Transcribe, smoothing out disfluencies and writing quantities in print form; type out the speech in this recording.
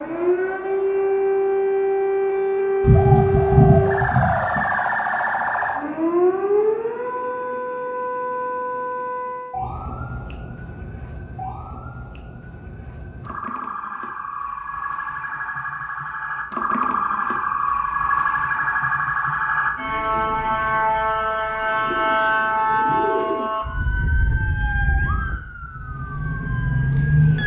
(no speech)